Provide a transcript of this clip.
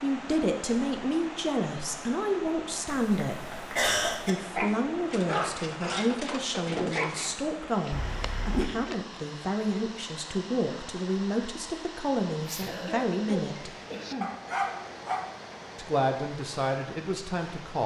You did it to make me jealous, and I won't stand it." He flung the words to her over his shoulder and then stalked on, apparently very anxious to walk to the remotest of the colonies that very minute. Gladwin decided it was time to call.